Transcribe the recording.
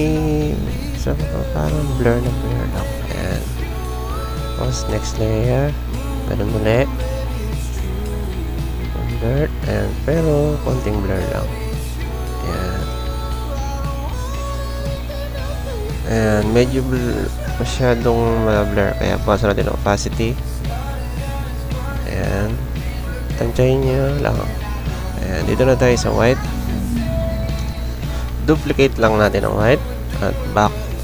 So parang blur lang. Ayan. Tapos next layer. Ganun ulit. Blur. Ayan. Pero konting blur lang. Ayan. Ayan. Medyo masyadong blur. Kaya bawasan natin ang opacity. Ayan. Tansyahin nyo lang. Ayan. Dito na tayo sa white. Duplicate lang natin ang white. At back